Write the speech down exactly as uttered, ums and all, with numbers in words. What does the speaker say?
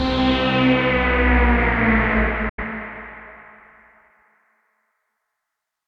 (no speech)